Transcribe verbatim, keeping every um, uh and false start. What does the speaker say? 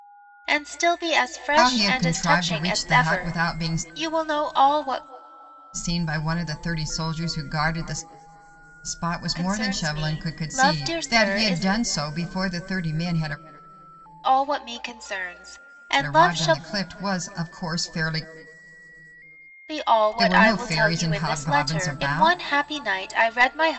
and still be as fresh and as touching as ever. Without being you will know all what seen by one of the thirty soldiers who guarded the spot was more than Chauvelin could conceive. That he had done so before the thirty men had all what me concerns, and love shall the cliff was, of course, fairly. All what I will tell you in this letter. In one happy night I read my